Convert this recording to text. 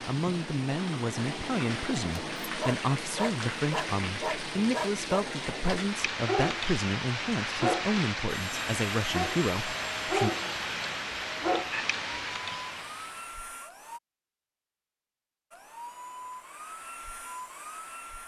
Among the men was an Italian prisoner, an officer of the French army, and Nicholas felt that the presence of that prisoner enhanced his own importance as a Russian hero.